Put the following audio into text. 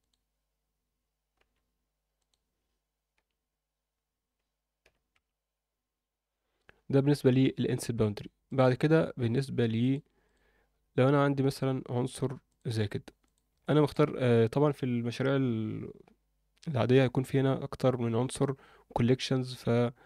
ده بالنسبة لي الانسيت باوندري. بعد كده بالنسبة لي لو انا عندي مثلا عنصر زي كده، انا مختار طبعا في المشاريع العادية هيكون في هنا اكتر من عنصر كوليكشنز،